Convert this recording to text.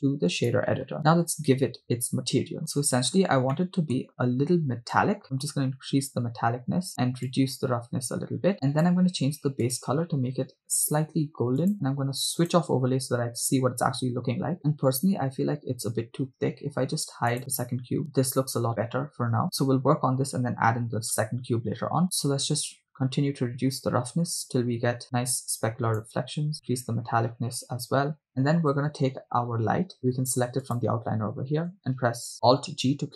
to the shader editor. Now let's give it its material. So essentially I want it to be a little metallic. I'm just going to increase the metallicness and reduce the roughness a little bit. And then I'm going to change the base color to make it slightly golden. And I'm going to switch off overlay so that I see what it's actually looking like. And personally, I feel like it's a bit too thick. If I just hide the second cube, this looks a lot better for now. So we'll work on this and then add in the second cube later on. So let's just continue to reduce the roughness till we get nice specular reflections, increase the metallicness as well. And then we're going to take our light. We can select it from the outliner over here and press Alt-G to